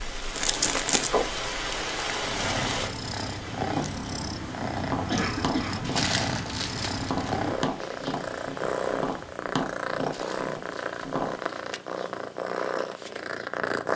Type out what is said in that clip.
(no speech)